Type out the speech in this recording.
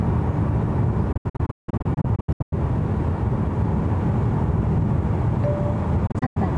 (no speech)